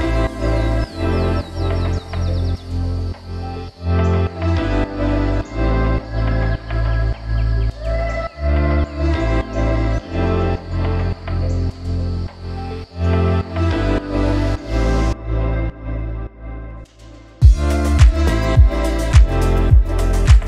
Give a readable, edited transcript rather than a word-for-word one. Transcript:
(no speech)